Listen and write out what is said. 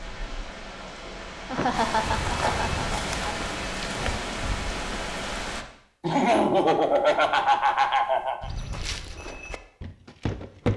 (no speech)